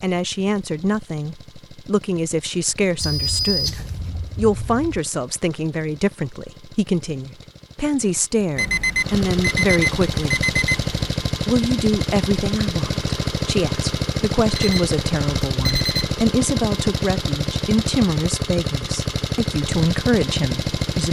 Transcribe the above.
and as she answered nothing, looking as if she scarce understood, "You'll find yourselves thinking very differently," he continued. Pansy stared, and then very quickly, "Will you do everything I want?" she asked. The question was a terrible one, and Isabel took refuge in timorous vagueness. "I'd like you to encourage him,"